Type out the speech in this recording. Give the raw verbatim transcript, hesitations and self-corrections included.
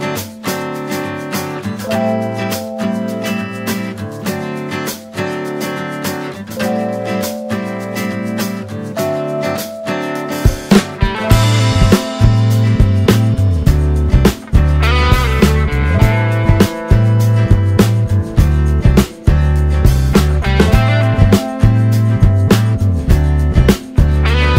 (no speech)